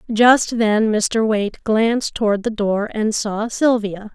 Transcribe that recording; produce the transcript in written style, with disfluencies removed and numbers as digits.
Just then Mr. Waite glanced toward the door and saw Sylvia.